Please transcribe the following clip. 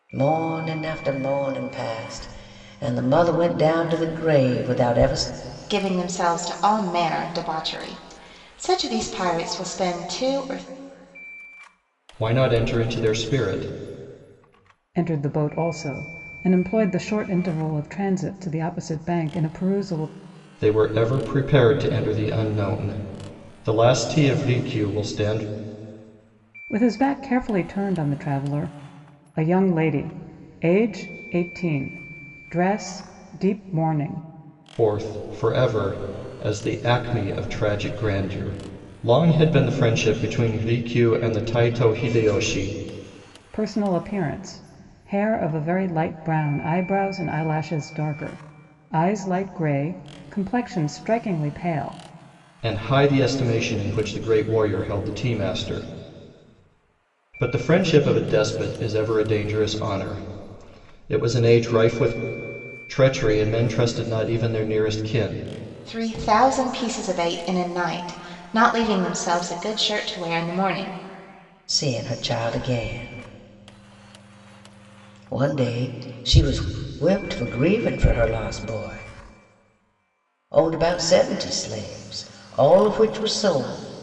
Morning after morning passed, and the mother went down to the grave without ever giving themselves to all manner of debauchery. Such of these pirates will spend 2 or 3. Why not enter into their spirit? Entered the boat also, and employed the short interval of transit to the opposite bank in a perusal. They were ever prepared to enter the unknown. The last T of Rikyū will stand. With his back carefully turned on the traveler, a young lady, age 18, dress deep mourning. Forth, forever, as the acme of tragic grandeur. Long had been the friendship between Rikyū and the Taito Hideyoshi. Personal appearance. Hair of a very light brown, eyebrows and eyelashes darker. Eyes light gray, complexion strikingly pale. And high the estimation in which the great warrior held the tea-master. But the friendship of a despot is ever a dangerous honor. It was an age rife with treachery, and men trusted not even their nearest kin. 3,000 pieces of 8 in a night, not leaving themselves a good shirt to wear in the morning. Seeing her child again. One day she was whipped for grieving for her lost boy. Owned about 70 slaves, all of which were sold